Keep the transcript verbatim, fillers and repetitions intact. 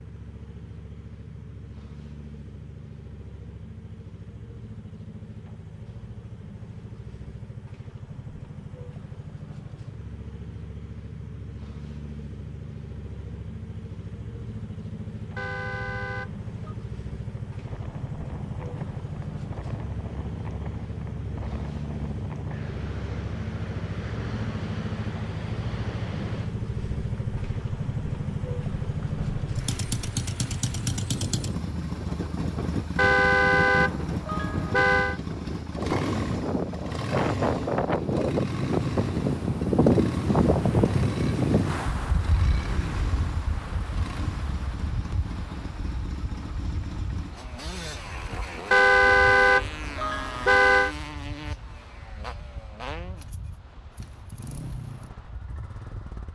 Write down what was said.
(no speech)